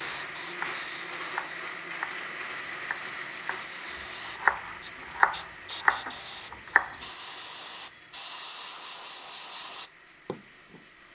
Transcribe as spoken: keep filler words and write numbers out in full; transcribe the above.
(no speech)